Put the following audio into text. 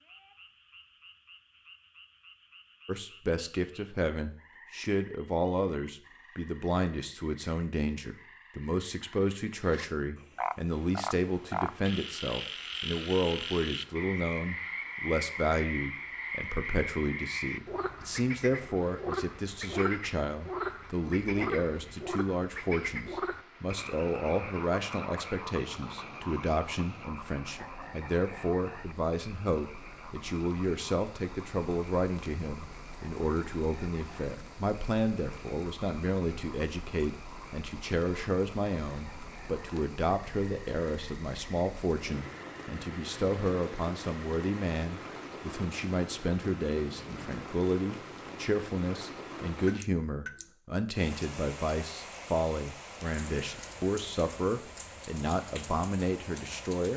The first best gift of heaven should, of all others, be the blindest to its own danger, the most exposed to treachery, and the least able to defend itself in a world where it is little known, less valued, and perpetually deceived. It seems, therefore, as if this deserted child, though legally heiress to 2 large fortunes, must owe all her rational expectations to adoption and friendship. I therefore advise and hope that you will yourself take the trouble of writing to him in order to open the affair. My plan, therefore, was not merely to educate and to cherish her as my own, but to adopt her the heiress of my small fortune, and to bestow her upon some worthy man with whom she might spend her days in tranquillity, cheerfulness, and good humor, untainted by vice, folly, or ambition. Poor sufferer, and not abominate her destroyer?